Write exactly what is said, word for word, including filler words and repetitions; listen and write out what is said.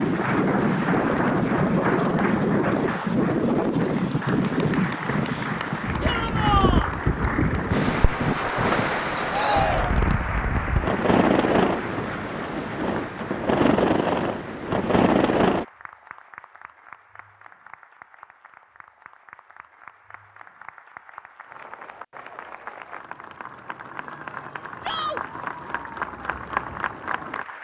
(no speech)